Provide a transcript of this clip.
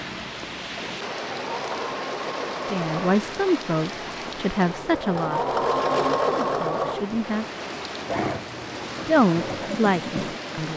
There, why some folks should have such a lot, and other folks shouldn't have. Don't like it, Uncle